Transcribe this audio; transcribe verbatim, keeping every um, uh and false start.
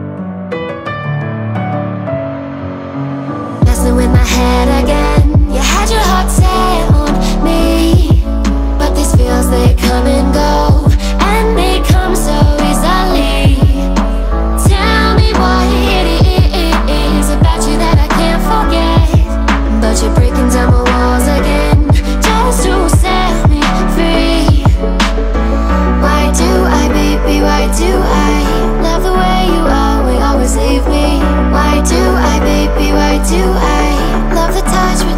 Messing with my head again. You had your heart set on me, but these feels, they come and go, and they come so easily. Tell me what it is about you that I can't forget, but you're breaking down my walls again, just to set me free. Why do I, baby, why do I love the way you always, always leave me? Why do I, baby, why do I love the touch?